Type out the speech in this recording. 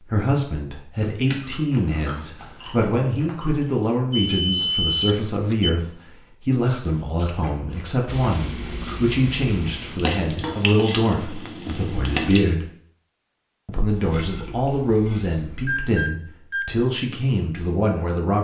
Her husband had 18 heads, but when he quitted the lower regions for the surface of the earth, he left them all at home except one, which he changed for the head of a little dwarf with a pointed beard. Opened the doors of all the rooms and peeped in, till she came to the one where the robber